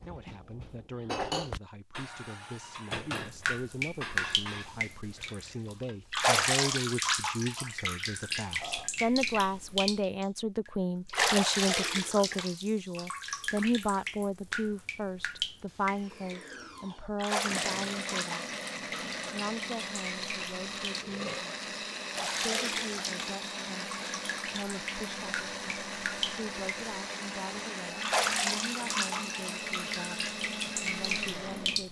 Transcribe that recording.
Now it happened that during the time of the high priesthood of this Matthias, there was another person made high priest for a single day, the very day which the Jews observed as a fast. Then the glass one day answered the queen, when she went to consult it as usual. Then he bought for the two first the fine clothes, and pearls and diamonds for them. And on his way home, he rode to the queen's house. There the trees were dressed for him, and was pushed out his house. He broke it off and brought it away, and when he got home, he gave it to his daughter, and when she ran, he gave